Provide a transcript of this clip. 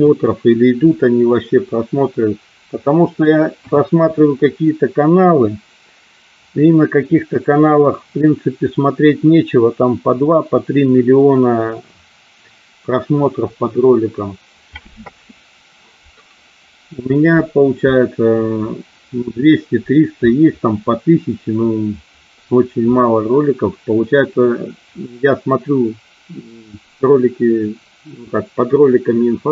просмотров или идут они вообще просмотры. Потому что я просматриваю какие-то каналы, и на каких-то каналах в принципе смотреть нечего, там по 2, по 3 миллиона просмотров под роликом. У меня получается 200-300, есть там по 1000, ну очень мало роликов. Получается, я смотрю ролики, ну, как под роликами информации.